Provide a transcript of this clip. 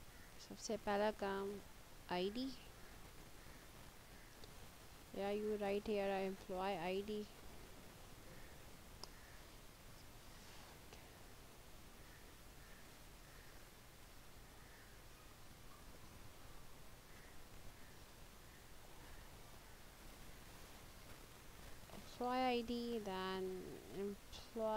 सबसे पहला काम ID, या you write here employee ID. Employee ID, then employee